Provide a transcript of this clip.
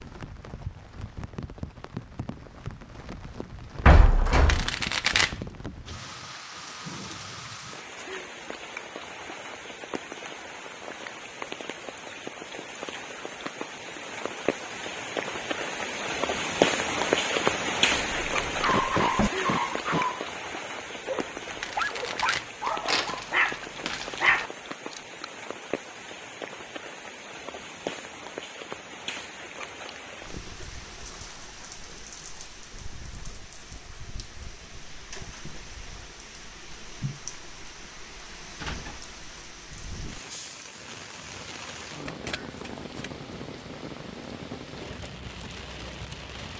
(no speech)